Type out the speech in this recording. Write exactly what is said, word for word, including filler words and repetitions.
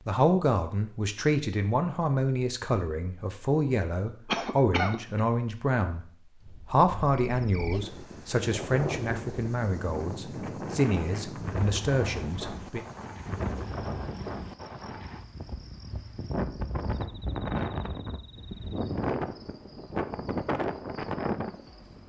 The whole garden was treated in one harmonious colouring of full yellow, orange and orange-brown. Half-hardy annuals, such as French and African marigolds, zinnias and nasturtiums,